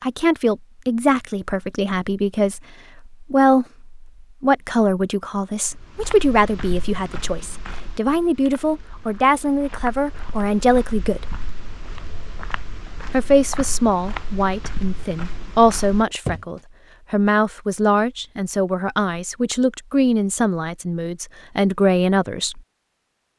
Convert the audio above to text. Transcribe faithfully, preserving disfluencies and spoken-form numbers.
I can't feel exactly perfectly happy because, well, what color would you call this? Which would you rather be if you had the choice? Divinely beautiful, or dazzlingly clever, or angelically good? Her face was small, white, and thin, also much freckled. Her mouth was large, and so were her eyes, which looked green in some lights and moods, and grey in others.